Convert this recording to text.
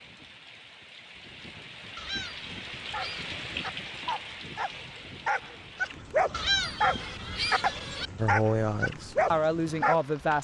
Her holy eyes are losing all the vast